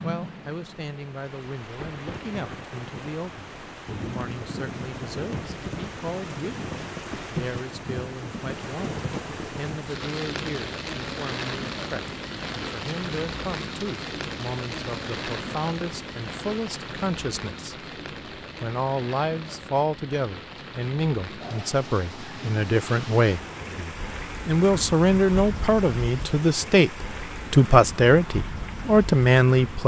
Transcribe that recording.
Well, I was standing by the window and looking out into the open. The morning certainly deserves to be called beautiful. The air is still and quite warm, and the Badur hears inform me of credit. And for him there come, too, moments of the profoundest and fullest consciousness, when all lives fall together and mingle and separate in a different way, and will surrender no part of me to the state, to posterity, or to manly pleasure.